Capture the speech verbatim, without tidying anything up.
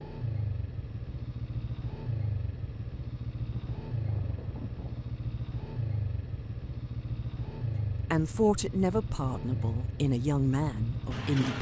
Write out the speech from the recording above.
and thought it never pardonable in a young man of independent